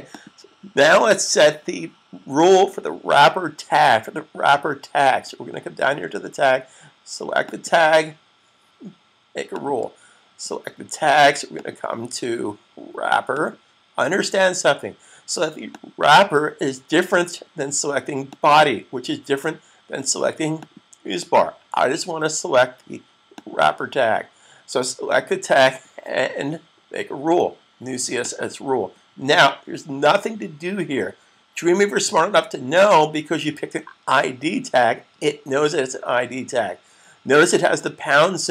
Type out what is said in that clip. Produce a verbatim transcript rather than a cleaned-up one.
Now let's set the rule for the wrapper tag, for the wrapper tag. So we're going to come down here to the tag, select the tag, make a rule. Select the tag, so we're going to come to wrapper. Understand something. So that the wrapper is different than selecting body, which is different than selecting fuse bar. I just want to select the wrapper tag. So select the tag and make a rule. New C S S rule. Now, there's nothing to do here. Dreamweaver is smart enough to know because you picked an I D tag, it knows that it's an I D tag. Notice it has the pound symbol.